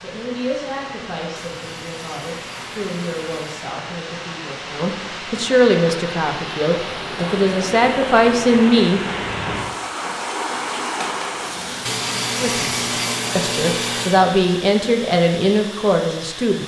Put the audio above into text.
The years sacrifice of your father, whom your oneself in a cathedral town. But surely, Mr. Copperfield, if it is a sacrifice in me, without being entered at an inner court as a student.